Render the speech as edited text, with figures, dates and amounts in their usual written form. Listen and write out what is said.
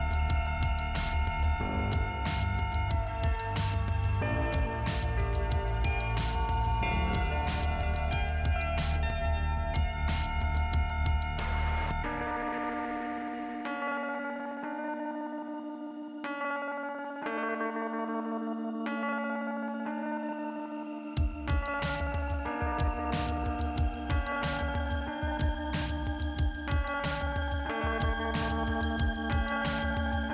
(no speech)